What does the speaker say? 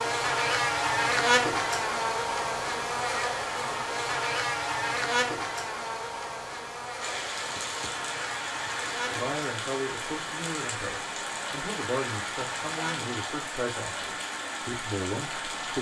Buyer and seller are supposed to be in. Until the bargain is cut, someone will the first price option. Each more one.